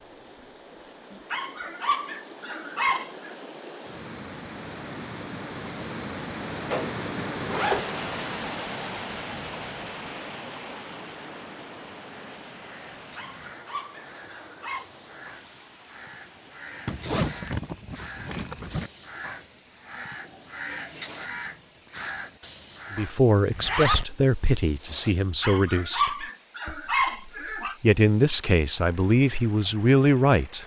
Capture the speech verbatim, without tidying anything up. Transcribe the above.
before expressed their pity to see him so reduced. Yet in this case I believe he was really right